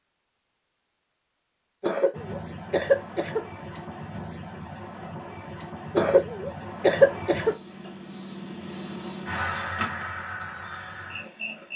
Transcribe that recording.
(no speech)